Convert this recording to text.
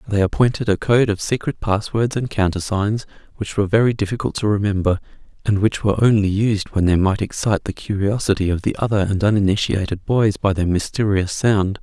They appointed a code of secret passwords and countersigns which were very difficult to remember, and which were only used when they might excite the curiosity of the other and uninitiated boys by their mysterious sound.